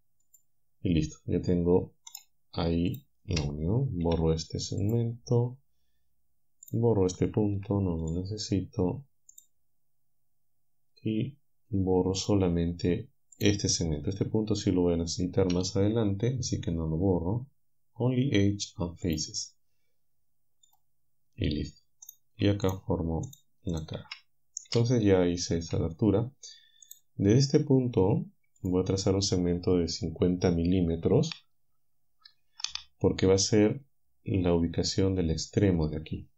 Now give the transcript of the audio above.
Y listo, ya tengo ahí la unión. Borro este segmento, borro este punto, no lo necesito, y borro solamente este segmento. Este punto sí lo voy a necesitar más adelante, así que no lo borro. Only Edge and Faces. Y listo. Y acá formo la cara. Entonces ya hice esa abertura. Desde este punto voy a trazar un segmento de 50 milímetros porque va a ser la ubicación del extremo de aquí.